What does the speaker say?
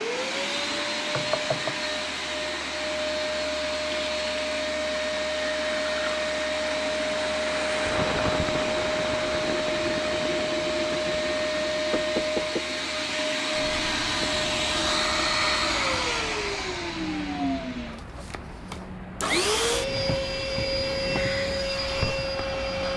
(no speech)